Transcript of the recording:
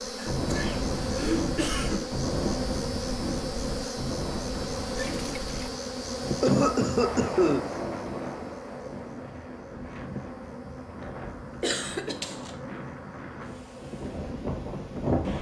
(no speech)